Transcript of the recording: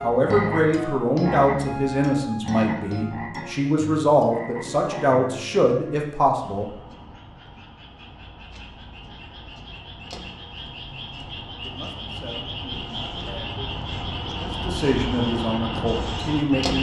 However grave her own doubts of his innocence might be, she was resolved that such doubts should, if possible, decision that is on the court. Can you make